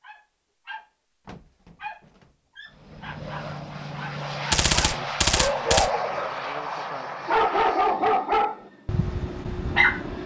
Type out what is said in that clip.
(no speech)